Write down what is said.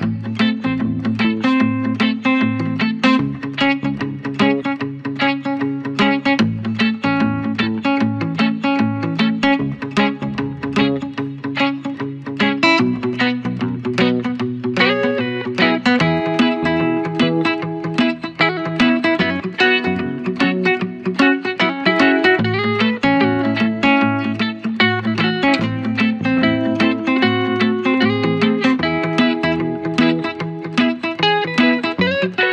(no speech)